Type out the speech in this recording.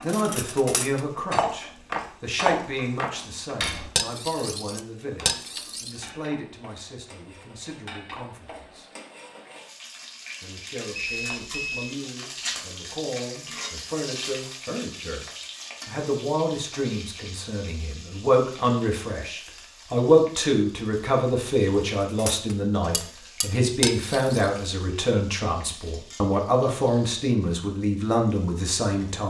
Then I bethought me of a crutch, the shape being much the same, and I borrowed one in the village and displayed it to my sister with considerable confidence. And the sheriff came and took my mule and the corn, the furniture. I had the wildest dreams concerning him and woke unrefreshed. I woke too to recover the fear which I had lost in the night of his being found out as a return transport, and what other foreign steamers would leave London with the same time.